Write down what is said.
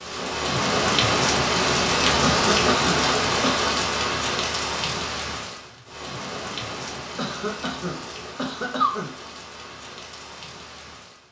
(no speech)